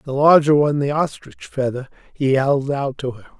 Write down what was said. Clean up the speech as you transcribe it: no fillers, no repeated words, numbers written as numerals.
The larger one, the ostrich feather, he held out to her.